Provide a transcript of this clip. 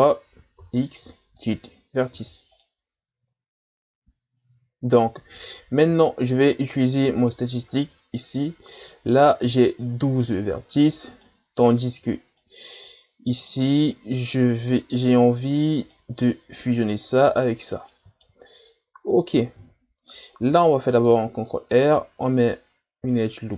X tilt vertice. Donc maintenant je vais utiliser mon statistique ici. Là j'ai 12 vertices, tandis que ici j'ai envie de fusionner ça avec ça. Ok, là on va faire d'abord un CTRL R, on met une edge loop